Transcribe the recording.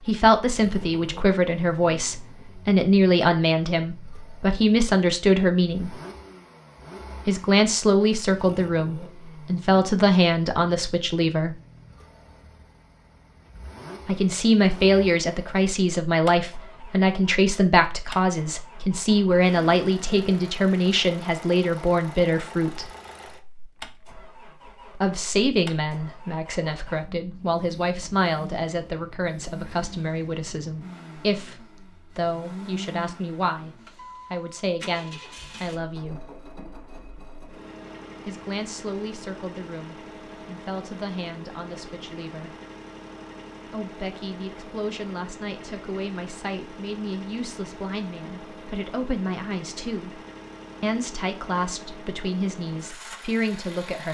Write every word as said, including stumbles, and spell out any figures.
He felt the sympathy which quivered in her voice, and it nearly unmanned him, but he misunderstood her meaning. His glance slowly circled the room, and fell to the hand on the switch lever. I can see my failures at the crises of my life, and I can trace them back to causes, can see wherein a lightly taken determination has later borne bitter fruit. Of saving men, Maxineff corrected, while his wife smiled as at the recurrence of a customary witticism. If, though, you should ask me why, I would say again, I love you. His glance slowly circled the room, and fell to the hand on the switch lever. Oh, Becky, the explosion last night took away my sight, made me a useless blind man, but it opened my eyes, too. Hands tight clasped between his knees, fearing to look at her.